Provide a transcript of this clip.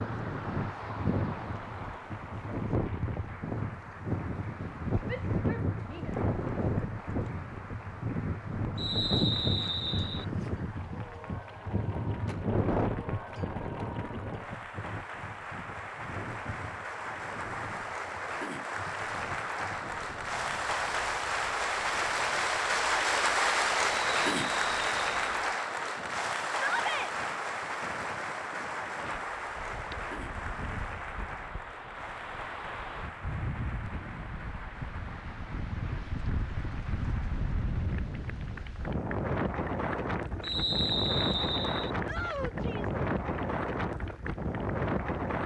(no speech)